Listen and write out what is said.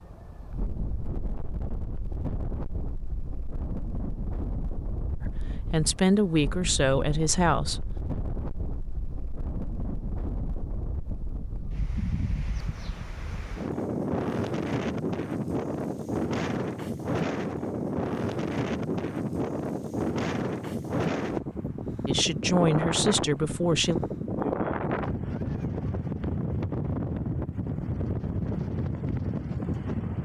and spend a week or so at his house. She should join her sister before she